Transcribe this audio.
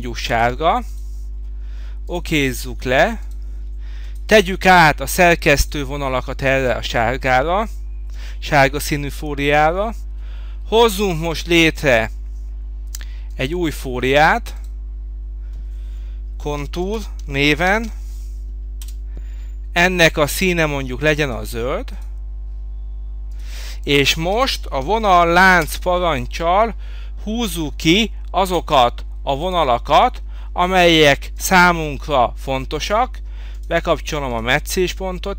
Jó sárga. Okézzuk le. Tegyük át a szerkesztő vonalakat erre a sárgára. Sárga színű fóliára. Hozzunk most létre egy új fóliát. Kontúr néven. Ennek a színe mondjuk legyen a zöld. És most a vonallánc parancsal húzzuk ki azokat a vonalakat, amelyek számunkra fontosak. Bekapcsolom a metszéspontot,